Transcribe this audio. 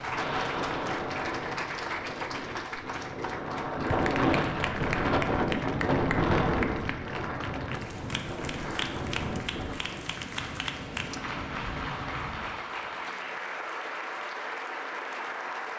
(no speech)